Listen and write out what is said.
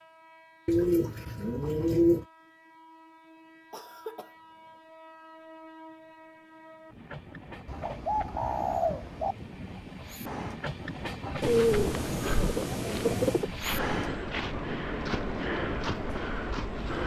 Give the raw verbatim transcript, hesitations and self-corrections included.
(no speech)